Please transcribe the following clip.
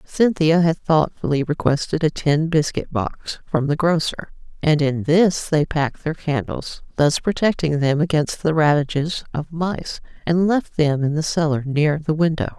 Cynthia had thoughtfully requested a tin biscuit box from the grocer, and in this they packed their candles, thus protecting them against the ravages of mice, and left them in the cellar near the window.